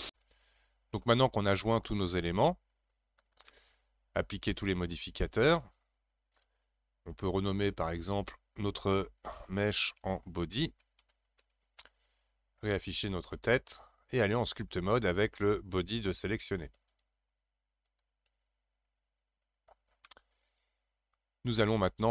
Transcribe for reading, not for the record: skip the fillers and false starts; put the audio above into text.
Donc maintenant qu'on a joint tous nos éléments, appliquer tous les modificateurs, on peut renommer par exemple notre mèche en body, réafficher notre tête et aller en sculpt mode avec le body de sélectionner. Nous allons maintenant